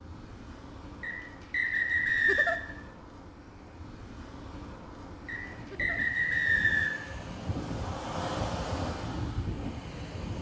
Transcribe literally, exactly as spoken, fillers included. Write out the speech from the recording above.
(no speech)